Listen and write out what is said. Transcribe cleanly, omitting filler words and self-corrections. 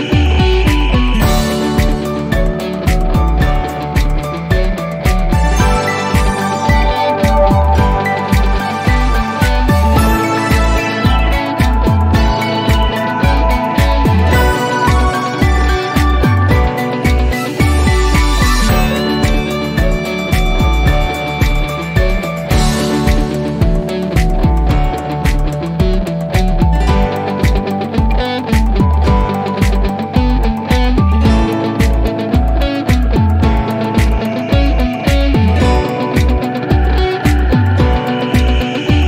(no speech)